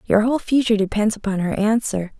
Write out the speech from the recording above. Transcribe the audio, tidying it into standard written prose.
Your whole future depends upon her answer.